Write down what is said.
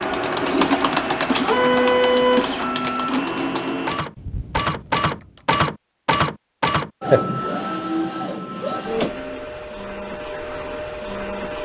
(no speech)